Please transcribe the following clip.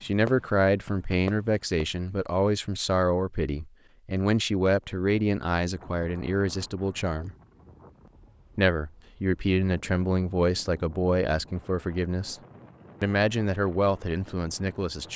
She never cried from pain or vexation, but always from sorrow or pity, and when she wept, her radiant eyes acquired an irresistible charm. "Never," he repeated in a trembling voice like a boy asking for forgiveness. Imagine that her wealth had influenced Nicholas's